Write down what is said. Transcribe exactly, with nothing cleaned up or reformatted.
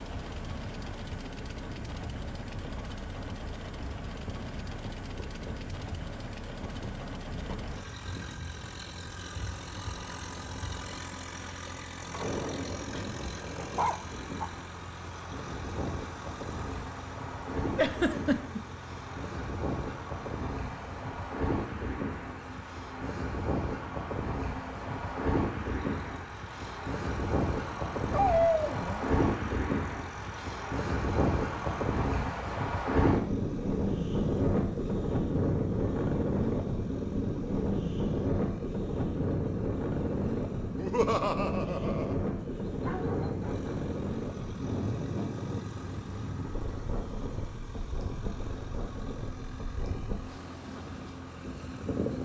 (no speech)